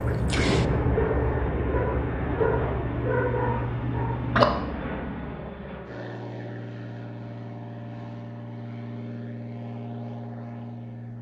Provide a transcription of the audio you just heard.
(no speech)